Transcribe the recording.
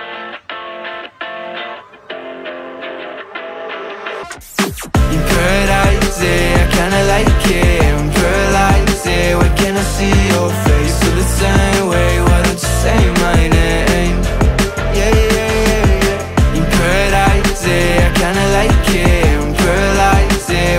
Paradise, I kinda like it. I'm paralyzed, where can I see your face? Feel the same way, why don't you say my name? Yeah, yeah, yeah, yeah. In paradise, I kinda like it. I'm paralyzed,